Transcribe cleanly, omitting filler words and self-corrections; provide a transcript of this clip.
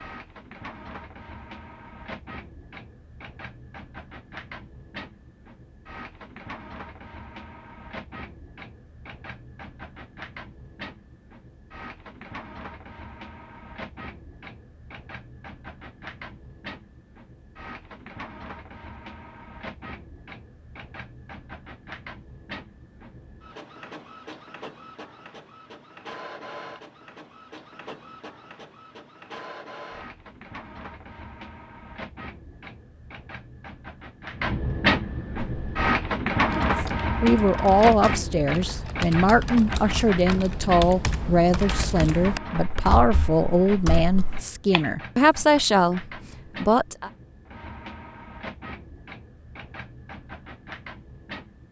We were all upstairs, and Martin ushered in the tall, rather slender, but powerful old man Skinner. "Perhaps I shall, but